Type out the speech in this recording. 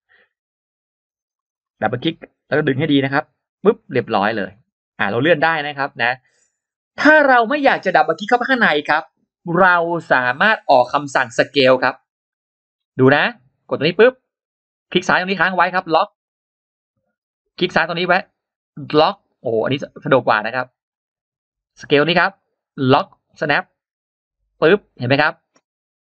ดับเบิลคลิกแล้วก็ดึงให้ดีนะครับปุ๊บเรียบร้อยเลยเราเลื่อนได้นะครับนะถ้าเราไม่อยากจะดับเบิลคลิกเข้าไปข้างในครับเราสามารถออกคำสั่งสเกลครับดูนะกดตรงนี้ปุ๊บคลิกซ้ายตรงนี้ค้างไว้ครับล็อกคลิกซ้ายตรงนี้ไว้ล็อกอันนี้สะดวกกว่านะครับสเกลนี้ครับล็อก snap ปุ๊บเห็นไหมครับ